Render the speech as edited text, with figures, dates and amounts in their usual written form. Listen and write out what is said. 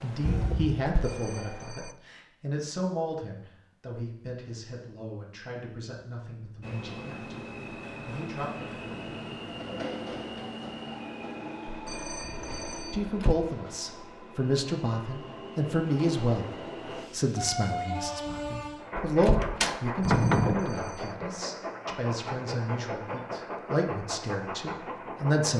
Indeed, he had the full benefit of it, and it so mauled him, though he bent his head low and tried to present nothing but the mangy attitude, and he dropped it. "Do for both of us, for Mr. Boffin, and for me as well," said the smiling Mrs. Boffin. "But Lord, you can take your dinner now, Candace." By his friend's unusual heat, Lightwood stared too, and then said